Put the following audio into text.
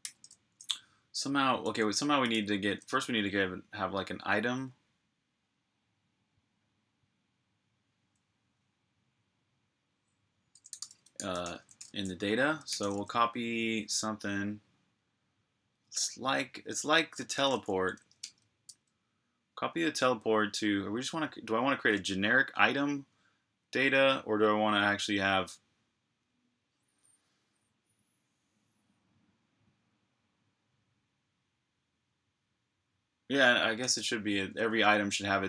Somehow, okay, somehow we need to get, first we need to have like an item. In the data. So we'll copy something. It's like the teleport. Copy the teleport to, we just want to, do I want to create a generic item data, or do I want to actually have I guess it should be every item should have